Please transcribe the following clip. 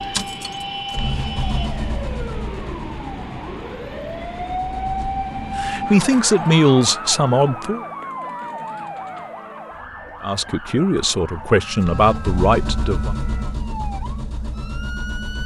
Methinks at meals some odd thought. Ask a curious sort of question about the right divine.